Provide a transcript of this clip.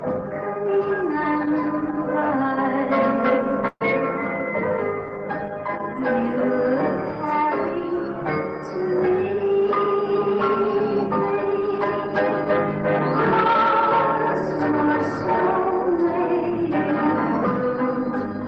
(no speech)